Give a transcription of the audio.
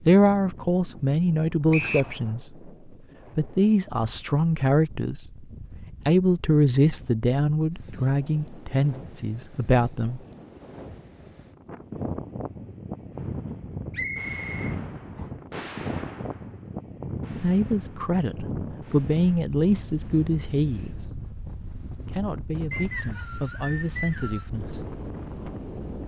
There are of course many notable exceptions, but these are strong characters, able to resist the downward dragging tendencies about them. Neighbor's credit for being at least as good as he is cannot be a victim of oversensitiveness.